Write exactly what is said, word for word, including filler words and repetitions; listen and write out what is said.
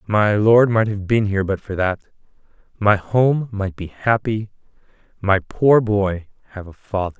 My Lord might have been here but for that. My home might be happy. My poor boy have a father.